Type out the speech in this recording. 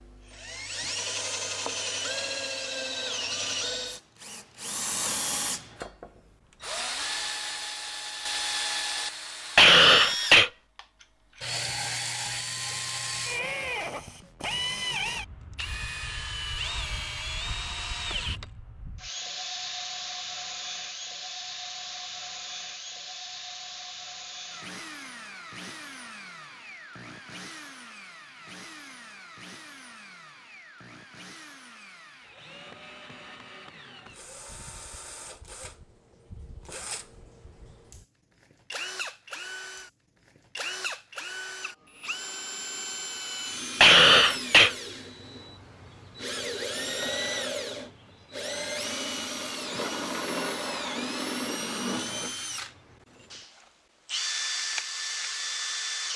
(no speech)